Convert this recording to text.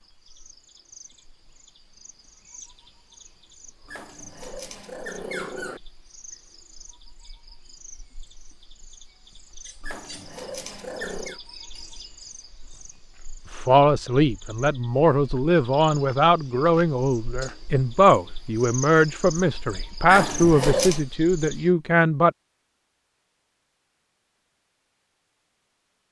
Fall asleep and let mortals live on without growing older. In both you emerge from mystery, pass through a vicissitude that you can but